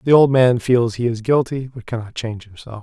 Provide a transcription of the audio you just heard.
The old man feels he is guilty but cannot change himself.